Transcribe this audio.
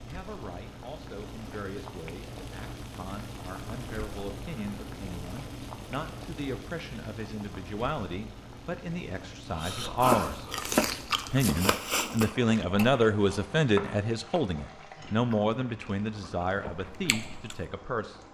We have a right also in various ways to act upon our unfavorable opinion of anyone, not to the oppression of his individuality, but in the exercise of ours. Opinion and the feeling of another who is offended at his holding it, no more than between the desire of a thief to take a purse